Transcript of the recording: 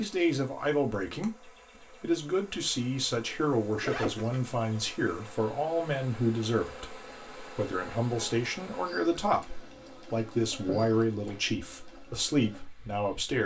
these days of idol breaking, it is good to see such hero worship as one finds here for all men who deserve it, whether in humble station or near the top, like this wiry little chief, asleep now upstairs.